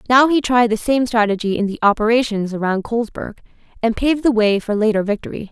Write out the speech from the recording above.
Now he tried the same strategy in the operations around Colesburg, and paved the way for later victory.